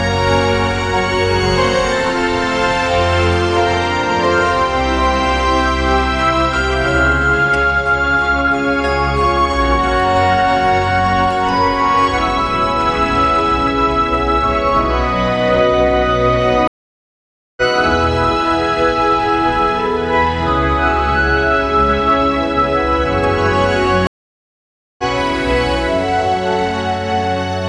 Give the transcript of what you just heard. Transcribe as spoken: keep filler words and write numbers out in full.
(no speech)